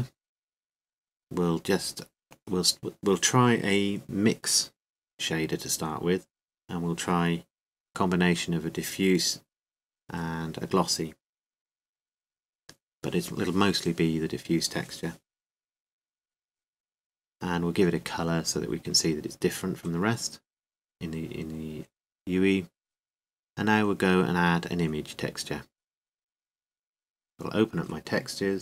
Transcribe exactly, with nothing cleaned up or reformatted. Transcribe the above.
we'll just we'll we'll try a mix shader to start with, and we'll try a combination of a diffuse and a glossy, but it'll mostly be the diffuse texture. And we'll give it a color so that we can see that it's different from the rest in the in the U E. And now we'll go and add an image texture. I'll open up my textures